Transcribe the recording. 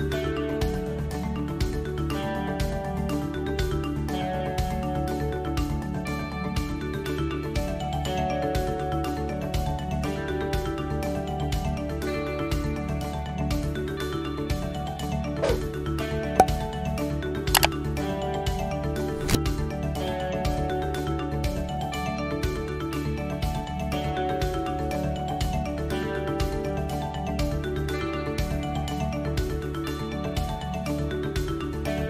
(no speech)